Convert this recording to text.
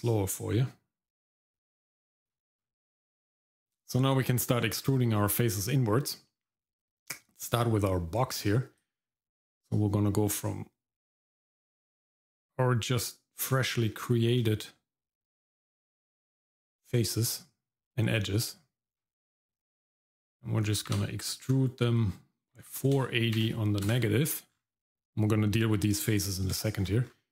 slower for you. So now we can start extruding our faces inwards. Start with our box here. So we're going to go from our just freshly created faces and edges. And we're just going to extrude them by 480 on the negative. And we're going to deal with these faces in a second here.